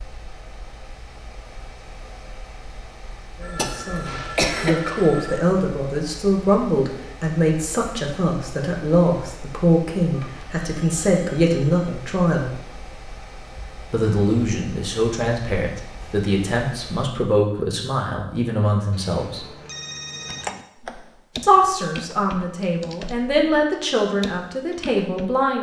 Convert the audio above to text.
And of course the elder brothers still grumbled and made such a fuss that at last the poor king had to consent to yet another trial. But the delusion is so transparent that the attempts must provoke a smile even among themselves. Saucers on the table, and then led the children up to the table blindly.